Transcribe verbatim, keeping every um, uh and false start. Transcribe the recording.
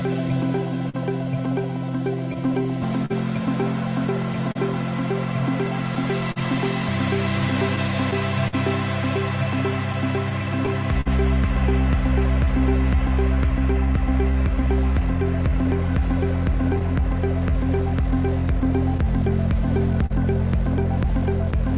(no speech)